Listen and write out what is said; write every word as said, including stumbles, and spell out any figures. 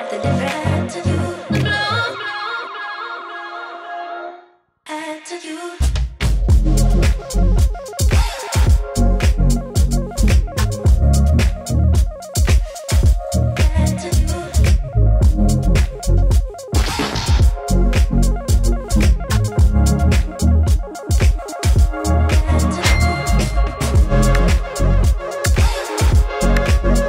(no speech)